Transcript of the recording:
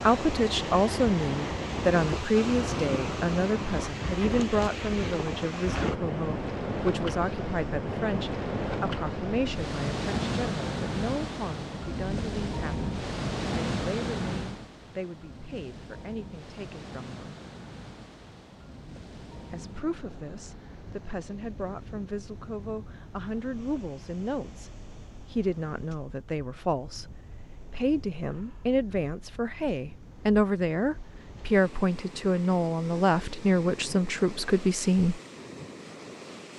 Alpatich also knew that on the previous day another peasant had even brought from the village of Vysokovo, which was occupied by the French, a proclamation by a French general that no harm would be done to the inhabitants, and if they remained, they would be paid for anything taken from them. As proof of this, the peasant had brought from Vysokovo 100 rubles in notes. He did not know that they were false, paid to him in advance for hay. And over there, Pierre pointed to a knoll on the left near which some troops could be seen.